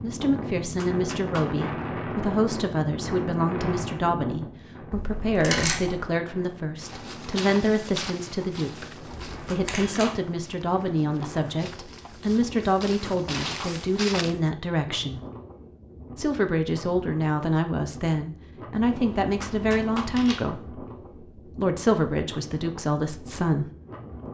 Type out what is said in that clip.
Mr. Macpherson and Mr. Roby, with a host of others who had belonged to Mr. Daubeny, were prepared, as they declared from the first, to lend their assistance to the Duke. They had consulted Mr. Daubeny on the subject, and Mr. Daubeny told them that their duty lay in that direction. "Silverbridge is older now than I was then, and I think that makes it a very long time ago." Lord Silverbridge was the Duke's eldest son.